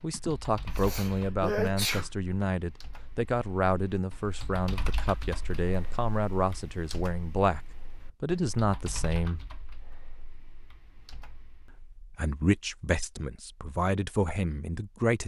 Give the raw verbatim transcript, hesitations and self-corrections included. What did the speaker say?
We still talk brokenly about Manchester United. They got routed in the first round of the Cup yesterday, and Comrade Rossiter is wearing black. But it is not the same. And rich vestments provided for him in the greatest